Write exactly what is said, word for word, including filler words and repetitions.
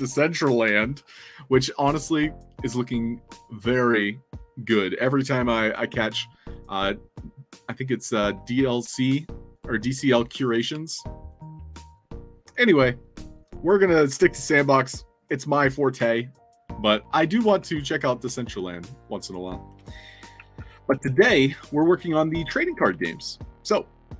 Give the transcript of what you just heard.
Decentraland, which honestly is looking very good. Every time I, I catch, uh, I think it's uh, D L C or D C L Curations. Anyway, we're going to stick to Sandbox. It's my forte, but I do want to check out Decentraland once in a while. But today, we're working on the trading card games. So,